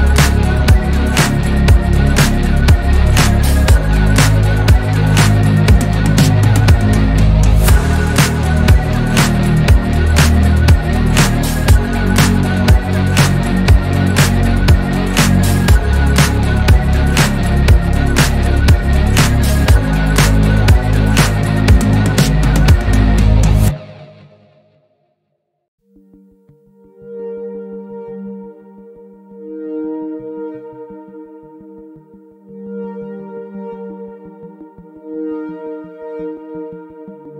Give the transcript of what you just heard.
(no speech)